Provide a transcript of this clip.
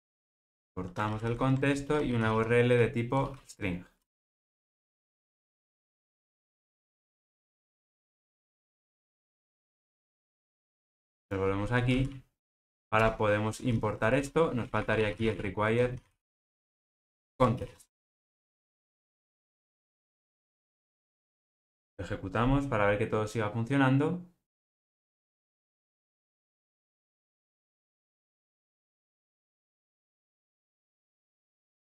Cortamos el contexto y una URL de tipo string. Volvemos aquí. Ahora podemos importar esto. Nos faltaría aquí el required context. Lo ejecutamos para ver que todo siga funcionando.